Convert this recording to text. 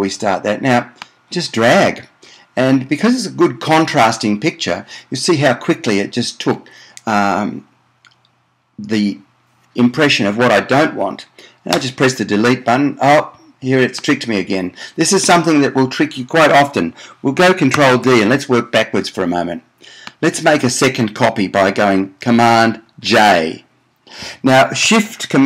we start that. Now, just drag. And because it's a good contrasting picture, you see how quickly it just took the impression of what I don't want. And I just press the delete button. Oh, here it's tricked me again. This is something that will trick you quite often. We'll go Control D and let's work backwards for a moment. Let's make a second copy by going Command J. Now, Shift Command